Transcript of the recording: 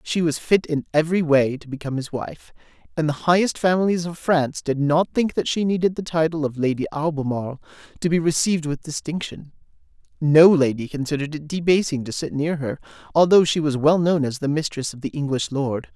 She was fit in every way to become his wife, and the highest families of France did not think that she needed the title of Lady Albemarle to be received with distinction. No lady considered it debasing to sit near her, although she was well known as the mistress of the English lord.